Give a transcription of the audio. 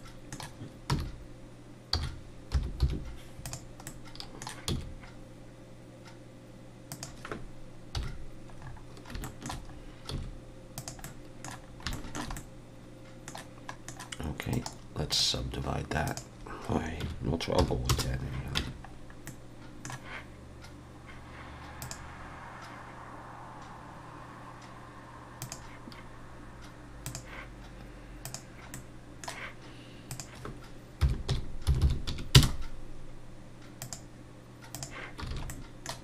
Okay, let's subdivide that. Boy, no trouble with that anyhow.